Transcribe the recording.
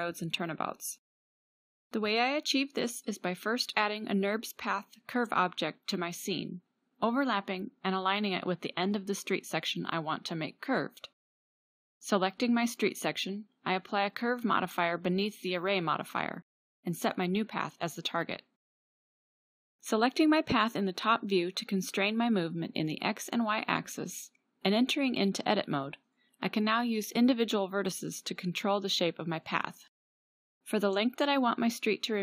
roads and turnabouts. The way I achieve this is by first adding a NURBS path curve object to my scene, overlapping and aligning it with the end of the street section I want to make curved. Selecting my street section, I apply a curve modifier beneath the array modifier and set my new path as the target. Selecting my path in the top view to constrain my movement in the X and Y axis, and entering into edit mode, I can now use individual vertices to control the shape of my path. For the length that I want my street to